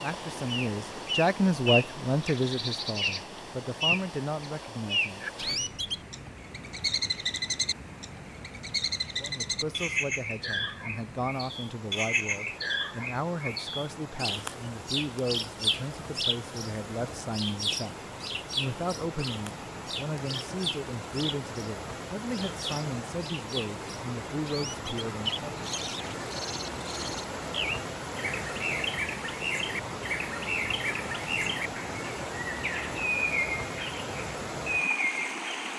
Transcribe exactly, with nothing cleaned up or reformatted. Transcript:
After some years, Jack and his wife went to visit his father, but the farmer did not recognize him. One with bristles like a hedgehog and had gone off into the wide world. An hour had scarcely passed when the three rogues returned to the place where they had left Simon's sack, and without opening it, one of them seized it and threw it into the river. Hardly had Simon said these words when the three rogues appeared and followed.